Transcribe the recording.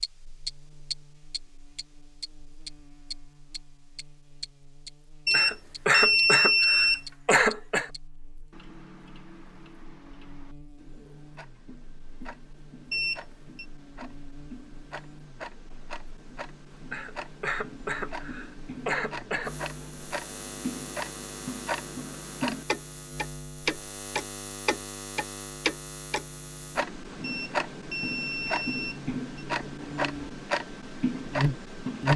(no speech)